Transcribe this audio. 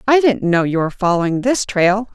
I didn't know you were following this trail.